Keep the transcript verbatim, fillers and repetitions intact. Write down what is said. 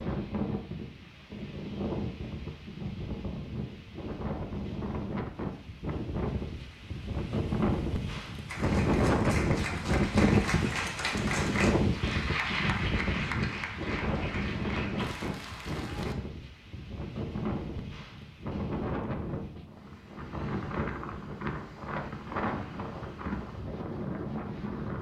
(no speech)